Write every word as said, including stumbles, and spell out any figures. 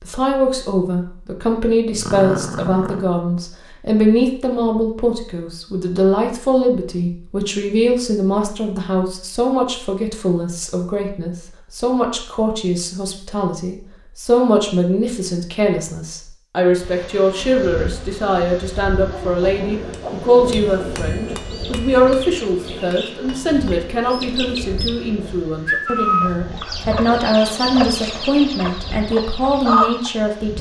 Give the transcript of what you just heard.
The fireworks over, the company dispersed about the gardens, and beneath the marble porticos, with the delightful liberty which reveals in the master of the house so much forgetfulness of greatness, so much courteous hospitality, so much magnificent carelessness. I respect your chivalrous desire to stand up for a lady who calls you her friend, but we are officials first, and sentiment cannot be permitted to influence her. Had not our sudden disappointment and the appalling nature of the